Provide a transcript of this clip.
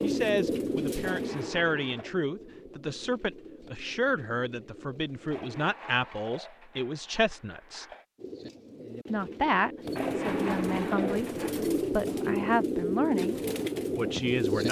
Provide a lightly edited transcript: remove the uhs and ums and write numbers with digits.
She says, with apparent sincerity and truth, that the serpent assured her that the forbidden fruit was not apples, it was chestnuts. Not that, said the young man humbly, but I have been learning. What she is, we're not.